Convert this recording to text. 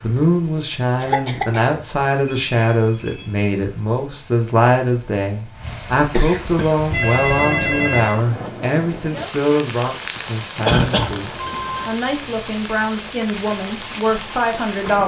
The moon was shining, and outside of the shadows it made it most as light as day. I poked along well on to an hour, everything still as rocks and silent too. A nice-looking, brown-skinned woman, worth $500,